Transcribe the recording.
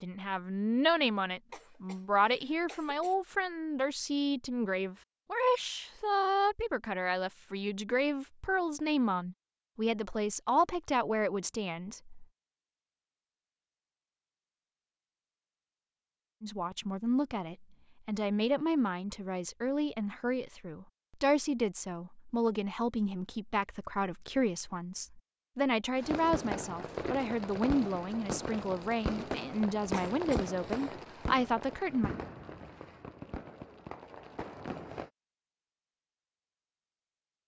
Didn't have no name on it. Brought it here from my old friend Darcy to engrave. Where's the paper cutter I left for you to grave Pearl's name on? We had the place all picked out where it would stand. Watch more than look at it, and I made up my mind to rise early and hurry it through. Darcy did so, Mulligan helping him keep back the crowd of curious ones. Then I tried to rouse myself, but I heard the wind blowing and a sprinkle of rain, and as my window was open, I thought the curtain might...